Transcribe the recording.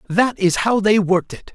That is how they worked it.